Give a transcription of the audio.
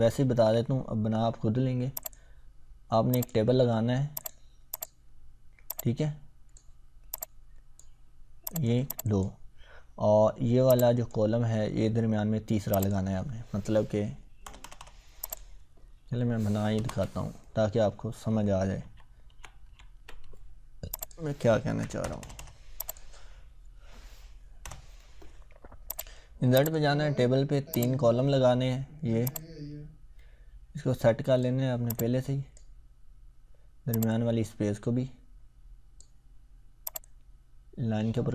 वैसे ही बता देता हूँ, अब बना आप खुद लेंगे। आपने एक टेबल लगाना है, ठीक है, ये 2, और ये वाला जो कॉलम है ये दरमियान में तीसरा लगाना है आपने। मतलब कि चलिए मैं बना ही दिखाता हूँ ताकि आपको समझ आ जाए मैं क्या कहना चाह रहा हूँ। इंसर्ट पे जाना है, टेबल पे 3 कॉलम लगाने हैं, ये इसको सेट कर लेना है आपने पहले से ही, दरमियान वाली स्पेस को भी लाइन के ऊपर